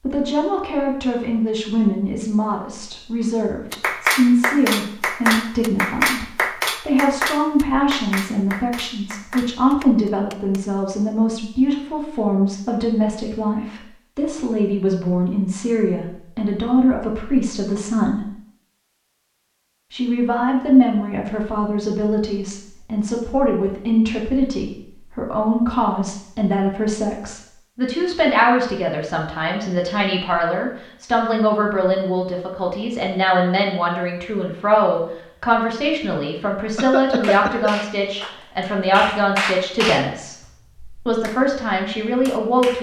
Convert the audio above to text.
But the general character of English women is modest, reserved, sincere, and dignified. They have strong passions and affections, which often develop themselves in the most beautiful forms of domestic life. This lady was born in Syria, and a daughter of a priest of the sun. She revived the memory of her father's abilities, and supported with intrepidity her own cause and that of her sex. The two spent hours together sometimes in the tiny parlor, stumbling over Berlin wool difficulties and now and then wandering to and fro, conversationally, from Priscilla to the octagon stitch, and from the octagon stitch to Dennis. It was the first time she really awoke to